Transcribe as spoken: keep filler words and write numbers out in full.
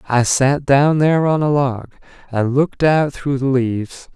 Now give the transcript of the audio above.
I sat down there on a log and looked out through the leaves.